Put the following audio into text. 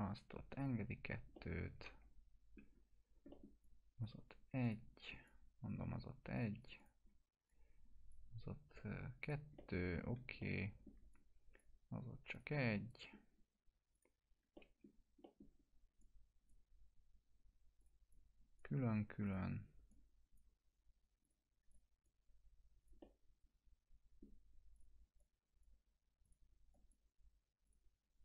Azt ott engedi 2-t. Az ott 1. Mondom, az ott 1. Az ott 2. Oké. Az ott csak 1. Külön-külön.